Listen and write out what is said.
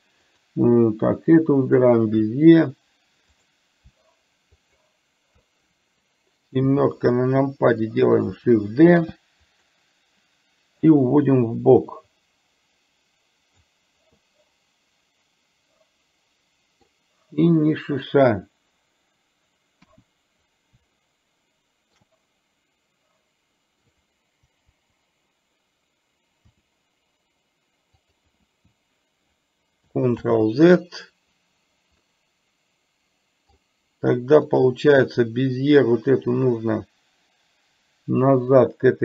Так, это убираем везде. 7 на нампаде делаем Shift-D и уводим в бок. И не шиша. Ctrl-Z. Тогда получается Безье вот эту нужно назад к этой